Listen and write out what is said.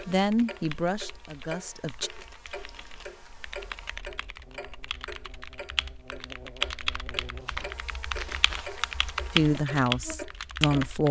Then he brushed a gust of to the house on the floor.